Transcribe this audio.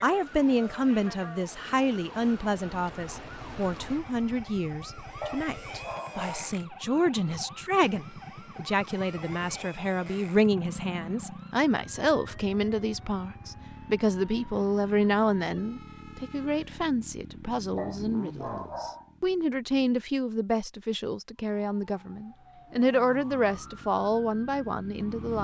I have been the incumbent of this highly unpleasant office for 200 years tonight." "By St. George and his dragon!" ejaculated the Master of Harrowby, wringing his hands. "I myself came into these parts because the people every now and then take a great fancy to puzzles and riddles." The Queen had retained a few of the best officials to carry on the government, and had ordered the rest to fall one by one into the